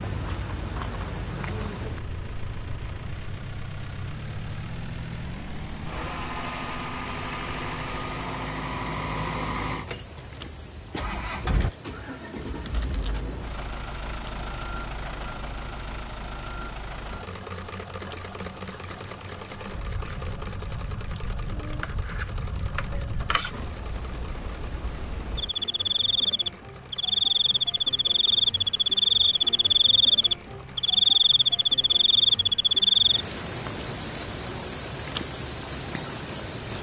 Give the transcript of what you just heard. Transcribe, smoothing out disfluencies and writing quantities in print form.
(no speech)